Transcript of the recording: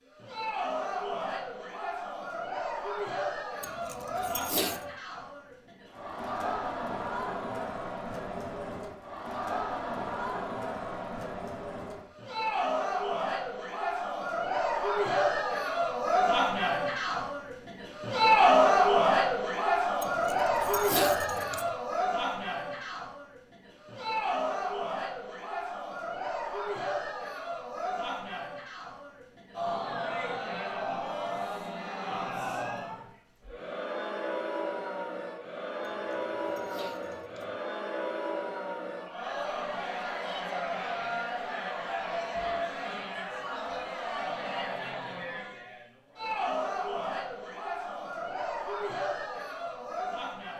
(no speech)